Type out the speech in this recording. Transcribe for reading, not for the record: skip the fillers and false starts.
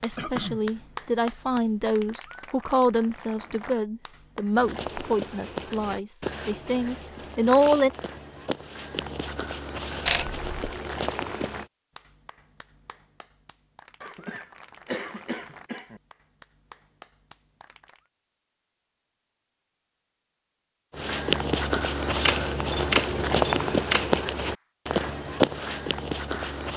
Especially did I find those who call themselves the good the most poisonous flies. They sting in all in